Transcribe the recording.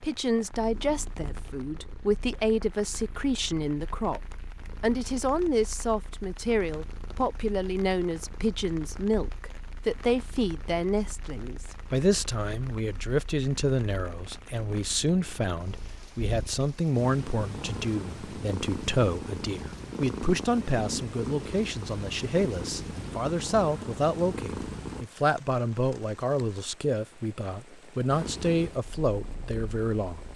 Pigeons digest their food with the aid of a secretion in the crop, and it is on this soft material, popularly known as pigeon's milk, that they feed their nestlings. By this time, we had drifted into the Narrows, and we soon found we had something more important to do than to tow a deer. We had pushed on past some good locations on the Chehalis, and farther south without locating. A flat-bottomed boat like our little skiff, we thought, would not stay afloat there very long.